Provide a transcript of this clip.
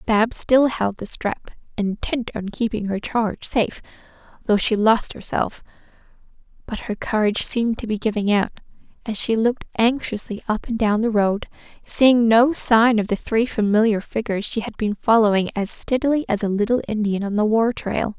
Babs still held the strap, intent on keeping her charge safe, though she lost herself. But her courage seemed to be giving out, as she looked anxiously up and down the road, seeing no sign of the 3 familiar figures she had been following as steadily as a little Indian on the war trail.